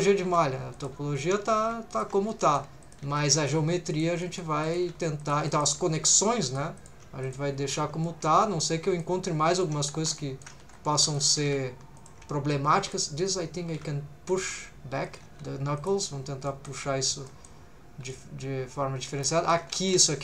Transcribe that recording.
de malha. A topologia tá como tá, mas a geometria a gente vai tentar, então as conexões, né, a gente vai deixar como tá, a não ser que eu encontre mais algumas coisas que possam ser problemáticas. This I think I can push back the knuckles, vamos tentar puxar isso de forma diferenciada. Aqui, isso aqui